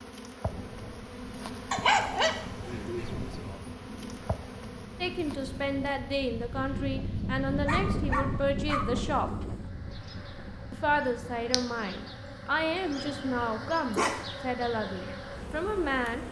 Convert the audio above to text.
Take him to spend that day in the country, and on the next he would purchase the shop. The father sighed a mind. "I am just now come," said Aladdin, "from a man